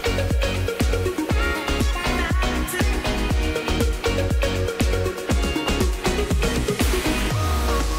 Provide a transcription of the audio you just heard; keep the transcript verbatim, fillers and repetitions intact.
(no speech)